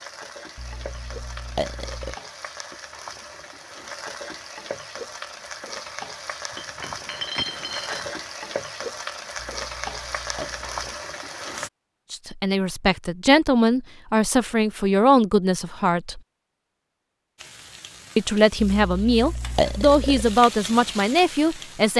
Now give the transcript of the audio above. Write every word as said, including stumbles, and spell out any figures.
And a respected gentleman are suffering for your own goodness of heart. To let him have a meal, though he is about as much my nephew as